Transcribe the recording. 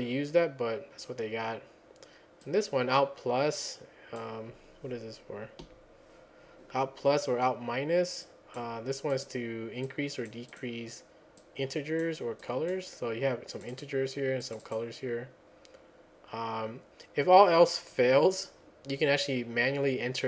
use that, but that's what they got. And this one, out plus, what is this for? Out plus or out minus. This one is to increase or decrease integers or colors. So you have some integers here and some colors here. If all else fails, you can actually manually enter